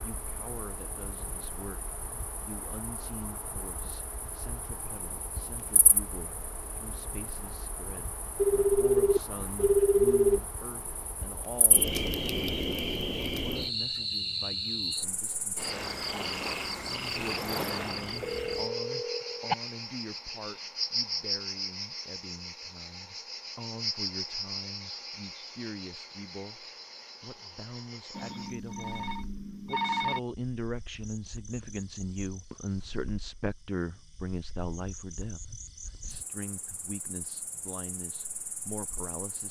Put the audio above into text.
You power that does this work. You unseen force, centrifugal, through spaces spread, the core of sun, moon, earth, and all. What are the messages by you from distant stars? On and do your part, you burying, ebbing tide. On for your time, you furious reborn. What boundless aggregate of all? What subtle indirection and significance in you? Uncertain spectre, bringest thou life or death? Strength, weakness, blindness, more paralysis